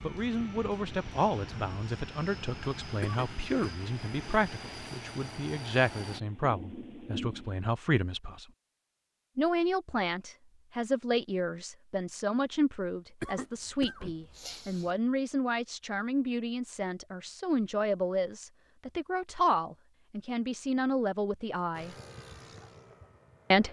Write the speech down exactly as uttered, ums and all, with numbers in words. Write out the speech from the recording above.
But reason would overstep all its bounds if it undertook to explain how pure reason can be practical, which would be exactly the same problem as to explain how freedom is possible. No annual plant has of late years been so much improved as the sweet pea, and one reason why its charming beauty and scent are so enjoyable is that they grow tall and can be seen on a level with the eye. And